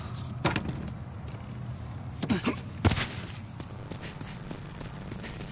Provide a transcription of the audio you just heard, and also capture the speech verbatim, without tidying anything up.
(no speech)